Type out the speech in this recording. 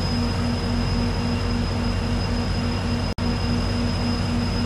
(no speech)